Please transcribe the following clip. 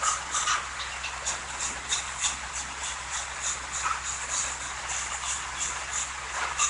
(no speech)